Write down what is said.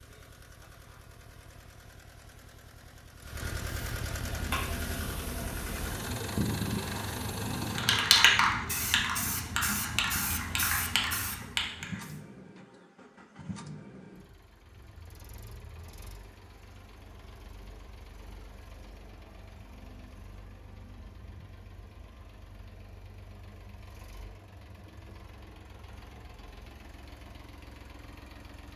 (no speech)